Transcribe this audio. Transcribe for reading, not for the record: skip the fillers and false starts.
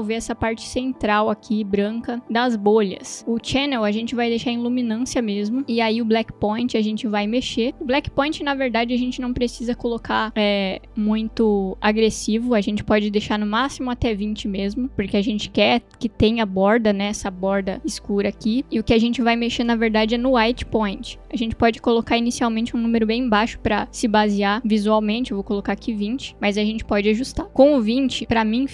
ver essa parte central aqui, branca, das bolhas. O channel a gente vai deixar em luminância mesmo, e aí o black point a gente vai mexer. O black point, na verdade, a gente não precisa colocar muito agressivo, a gente pode deixar no máximo até 20 mesmo, porque a gente quer que tenha borda, né, essa borda escura aqui. E o que a gente vai mexer, na verdade, é no white point. A gente pode colocar inicialmente um número bem baixo para se basear visualmente, eu vou colocar aqui 20, mas a gente pode ajustar. Com o 20, para mim,